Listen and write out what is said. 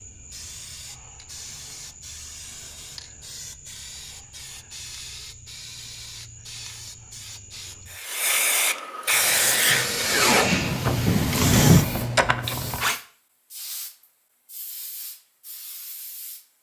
(no speech)